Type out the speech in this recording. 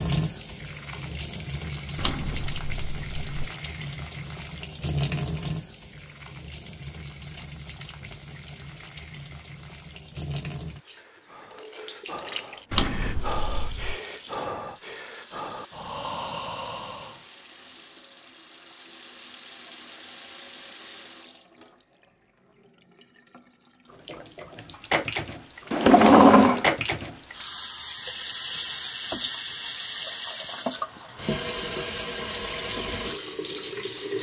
(no speech)